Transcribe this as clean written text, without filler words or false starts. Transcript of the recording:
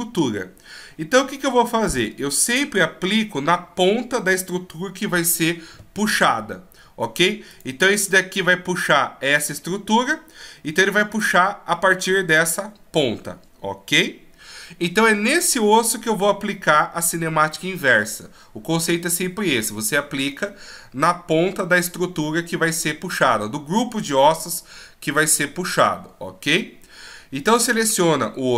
estrutura. Então, o que eu vou fazer? Eu sempre aplico na ponta da estrutura que vai ser puxada, ok? Então, esse daqui vai puxar essa estrutura, então ele vai puxar a partir dessa ponta, ok? Então, é nesse osso que eu vou aplicar a cinemática inversa. O conceito é sempre esse, você aplica na ponta da estrutura que vai ser puxada, do grupo de ossos que vai ser puxado, ok? Então, seleciona o